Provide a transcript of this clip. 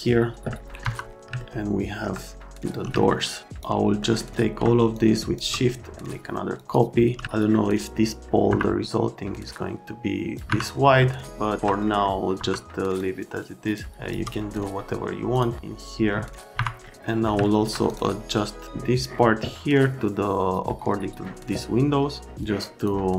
here, and we have the doors. I will just take all of this with shift and make another copy. I don't know if this pole, the resulting, is going to be this wide, but for now we'll just leave it as it is. You can do whatever you want in here. And I will also adjust this part here to according to these windows, just to